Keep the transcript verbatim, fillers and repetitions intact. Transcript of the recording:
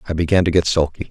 I began to get sulky.